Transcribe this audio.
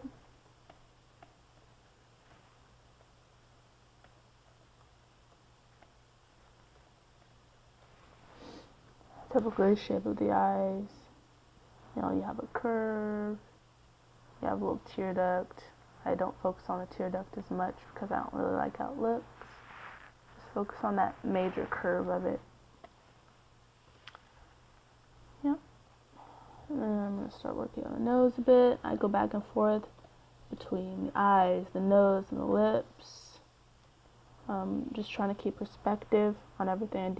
Typically, shape of the eyes. You know, you have a curve. You have a little tear duct. I don't focus on the tear duct as much because I don't really like how it looks. Just focus on that major curve of it. Yep. And then I'm going to start working on the nose a bit. I go back and forth between the eyes, the nose, and the lips. Just trying to keep perspective on everything I